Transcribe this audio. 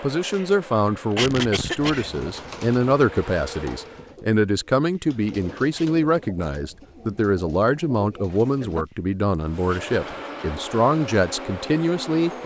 Positions are found for women as stewardesses and in other capacities, and it is coming to be increasingly recognized that there is a large amount of women's work to be done on board a ship. In strong jets continuously